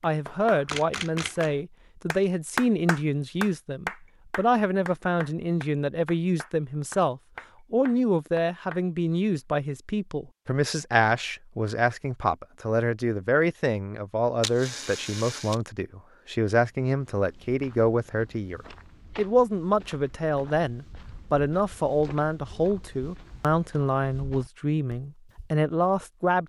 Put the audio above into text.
I have heard white men say that they had seen Indians use them, but I have never found an Indian that ever used them himself, or knew of their having been used by his people. For Mrs. Ashe was asking Papa to let her do the very thing of all others that she most longed to do. She was asking him to let Katy go with her to Europe. It wasn't much of a tale then, but enough for Old Man to hold to. Mountain Lion was dreaming, and at last grabbed